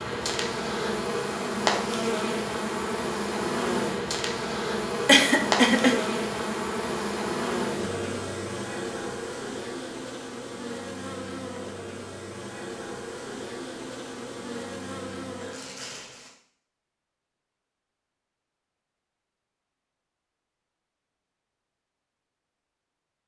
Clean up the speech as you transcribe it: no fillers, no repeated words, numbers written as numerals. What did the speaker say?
(no speech)